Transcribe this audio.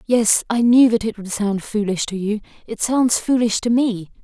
Yes, I knew that it would sound foolish to you. It sounds foolish to me.